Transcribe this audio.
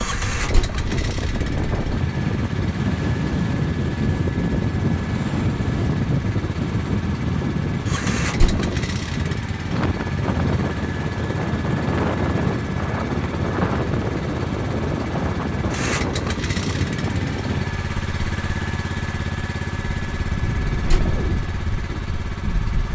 (no speech)